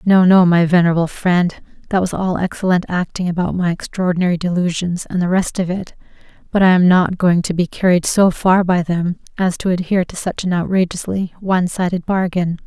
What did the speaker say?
No, my venerable friend. That was all excellent acting about my extraordinary delusions and the rest of it, but I am not going to be carried so far by them as to adhere to such an outrageously one-sided bargain.